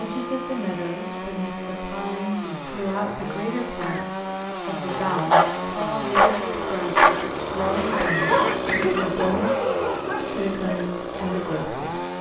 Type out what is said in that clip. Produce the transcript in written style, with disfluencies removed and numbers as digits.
edges of the meadows beneath the pines throughout the greater part of the valley saw beautiful grasses growing wild in the hills, woodlands, and the grosses.